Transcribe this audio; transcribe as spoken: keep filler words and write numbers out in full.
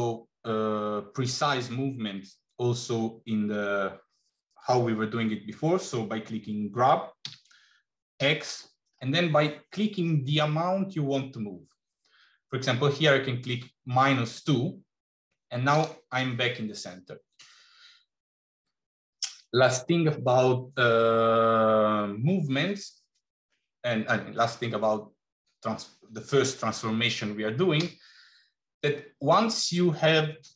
uh, precise movement also in the how we were doing it before. So by clicking grab, X, and then by clicking the amount you want to move. For example, here I can click minus two, and now I'm back in the center. Last thing about uh, movements, and, and last thing about trans the first transformation we are doing, that once you have